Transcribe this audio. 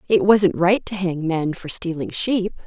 It wasn't right to hang men for stealing sheep.